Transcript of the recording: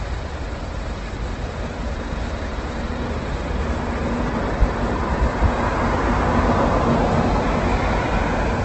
(no speech)